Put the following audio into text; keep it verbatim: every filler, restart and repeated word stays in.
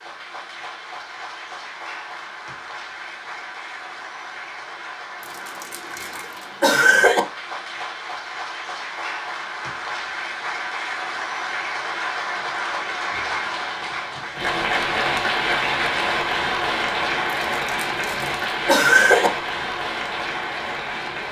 (no speech)